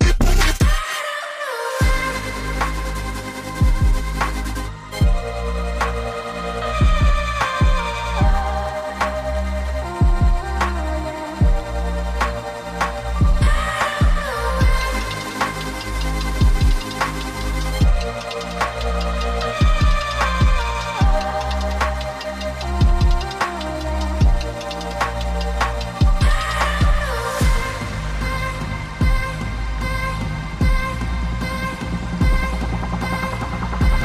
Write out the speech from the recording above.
(no speech)